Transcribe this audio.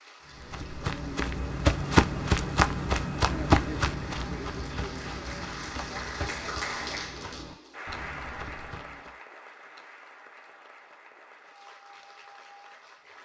(no speech)